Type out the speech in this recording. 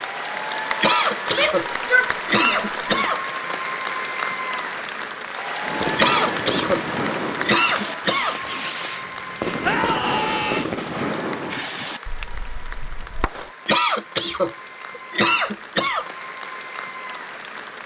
(no speech)